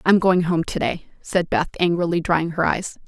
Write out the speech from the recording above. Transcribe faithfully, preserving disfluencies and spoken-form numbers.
I'm going home today, said Beth, angrily drying her eyes.